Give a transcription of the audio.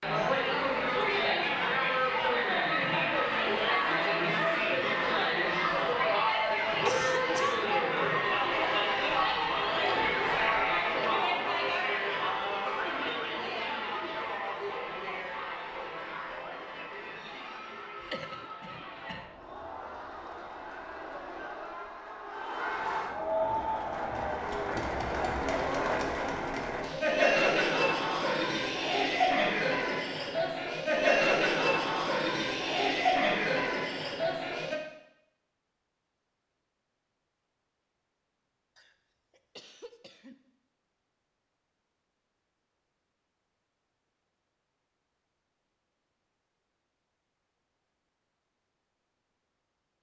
(no speech)